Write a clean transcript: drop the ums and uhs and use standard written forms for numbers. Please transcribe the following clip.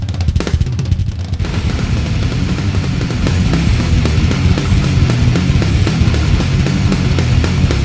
(no speech)